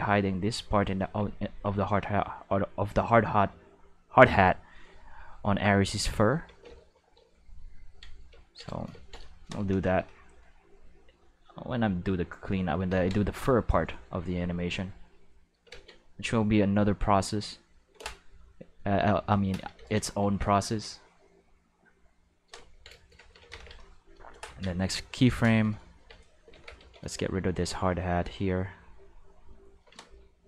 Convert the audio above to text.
hiding this part in the of the hard hat on Ares' fur. So I'll do that when I do the cleanup, when I do the fur part of the animation, which will be another process. I mean, its own process. And the next keyframe, let's get rid of this hard hat here.